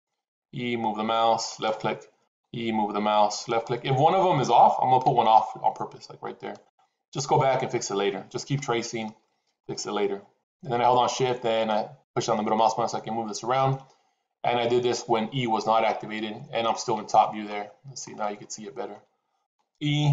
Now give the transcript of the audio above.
E, move the mouse, left click, E, move the mouse, left click. If one of them is off, I'm gonna put one off on purpose, like right there. Just go back and fix it later. Just keep tracing, fix it later. And then I held on shift and I pushed on the middle mouse button so I can move this around. And I did this when E was not activated, and I'm still in top view there. Let's see, now you can see it better. E,